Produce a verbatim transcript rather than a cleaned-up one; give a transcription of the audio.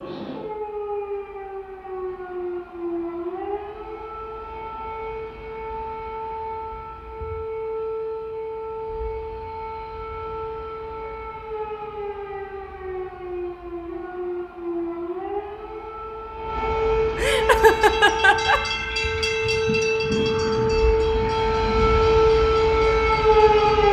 (no speech)